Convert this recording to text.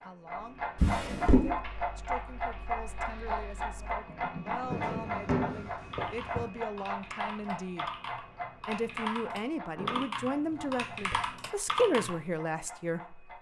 Along, stroking her curls tenderly as he spoke. Well, well, my darling, it will be a long time indeed. And if you knew anybody, we would join them directly. The Skinners were here last year.